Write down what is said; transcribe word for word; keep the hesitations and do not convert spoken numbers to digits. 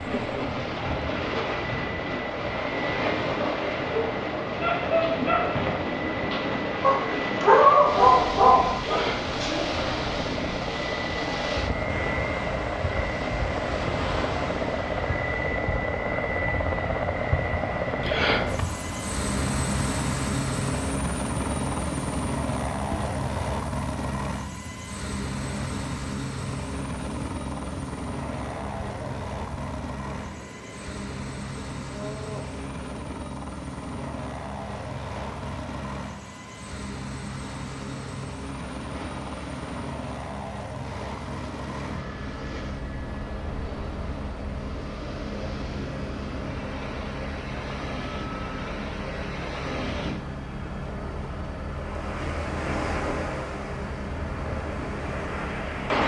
(no speech)